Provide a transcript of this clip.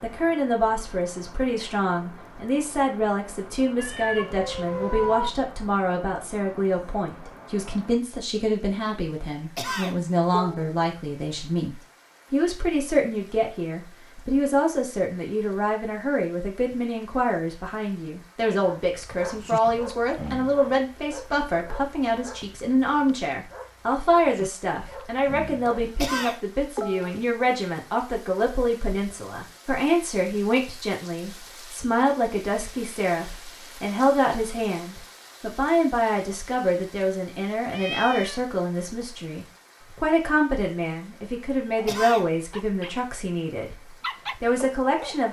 The current in the Bosphorus is pretty strong, and these sad relics of 2 misguided Dutchmen will be washed up tomorrow about Seraglio Point. She was convinced that she could have been happy with him, and it was no longer likely they should meet. He was pretty certain you'd get here, but he was also certain that you'd arrive in a hurry with a good many inquirers behind you. There was old Bix cursing for all he was worth, and a little red-faced buffer puffing out his cheeks in an armchair. I'll fire this stuff, and I reckon they'll be picking up the bits of you and your regiment off the Gallipoli Peninsula. For answer, he winked gently, smiled like a dusky seraph, and held out his hand. But by and by I discovered that there was an inner and an outer circle in this mystery. Quite a competent man, if he could have made the railways give him the trucks he needed. There was a collection of